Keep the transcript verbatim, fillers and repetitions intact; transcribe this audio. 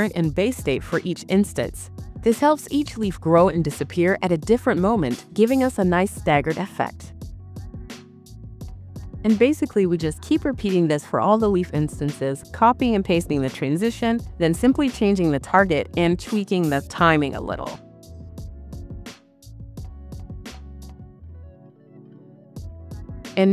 and base state for each instance. This helps each leaf grow and disappear at a different moment, giving us a nice staggered effect. And basically, we just keep repeating this for all the leaf instances, copying and pasting the transition, then simply changing the target and tweaking the timing a little.